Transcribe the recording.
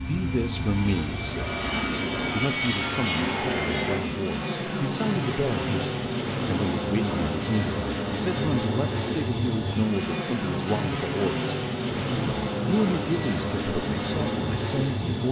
Be this from me, you say. It must be that someone is traveling a white horse. He sounded the bell hastily, and when he was waiting by the inn, said to him to let the stable dealers know that something was wrong with the horse. You and your Gibbons could put me some, my sons and